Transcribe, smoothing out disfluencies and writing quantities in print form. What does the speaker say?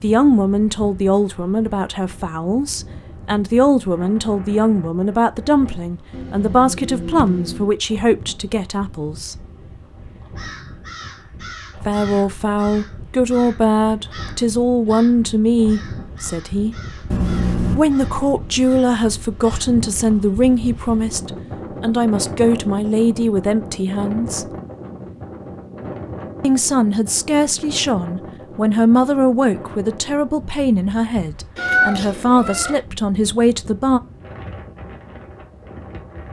The young woman told the old woman about her fowls, and the old woman told the young woman about the dumpling and the basket of plums for which she hoped to get apples. "Fair or foul, good or bad, 'tis all one to me," said he. "When the court jeweller has forgotten to send the ring he promised, and I must go to my lady with empty hands." The king's sun had scarcely shone when her mother awoke with a terrible pain in her head, and her father slipped on his way to the barn.